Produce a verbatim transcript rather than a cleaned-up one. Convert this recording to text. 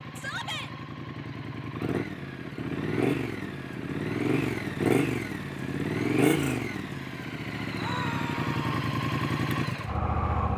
(no speech)